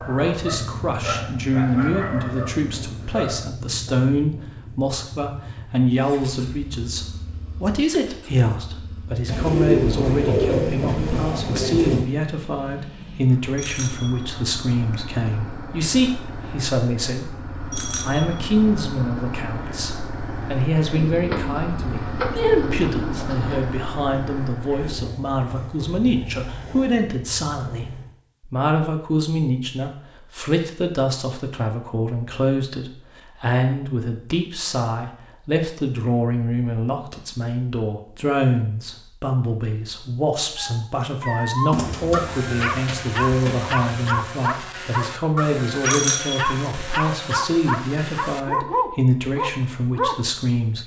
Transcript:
The greatest crush during the movement of the troops took place at the Stone, Moskva and Yalza bridges. "What is it?" he asked, but his comrade was already galloping off past Vassili, beatified, in the direction from which the screams came. "You see," he suddenly said, "I am a kinsman of the Count's, and he has been very kind to me." "The impudence!" they heard behind them the voice of Marfa Kuzminichna, who had entered silently. Marfa Kuzminichna flicked the dust off the clavichord and closed it, and with a deep sigh left the drawing-room and locked its main door. Drones, bumblebees, wasps and butterflies knocked awkwardly against the wall of the hive in their flight, but his comrade was already galloping off past Vassili, beatified, in the direction from which the screams